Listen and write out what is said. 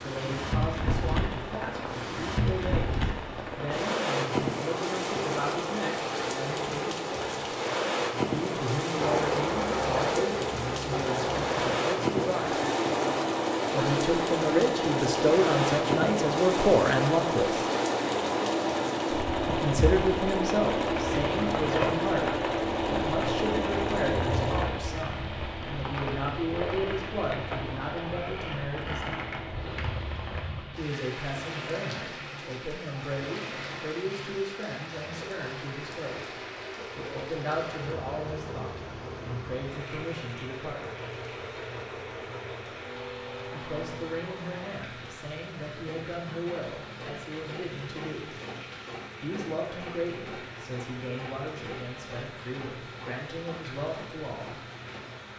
Maybe pause this one, that's for a peaceful day. Then, just look around you, about to connect, and hit play. Maybe the rainwater game started when you stepped on a frozen rock. When you took from the rich, he bestowed on such knights as were poor and luckless. He considered within himself, saying to his own heart, that much should be required of his father's son, and that he would not be worthy of his blood if he did not endeavor to merit his hand. He was a passing fair knight, open and brave, courteous to his friends and stern to his foes, who opened out to her all his thought, and prayed for permission to depart. He placed the ring in her hand, saying that he had done her will, as he was bidden to do. These loved him greatly, since he gained largely and spent freely, granting of his wealth to all.